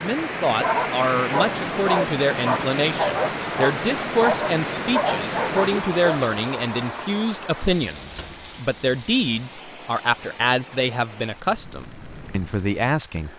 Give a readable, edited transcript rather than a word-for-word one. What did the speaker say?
Men's thoughts are much according to their inclination, their discourse and speeches according to their learning and infused opinions, but their deeds are after as they have been accustomed. And for the asking,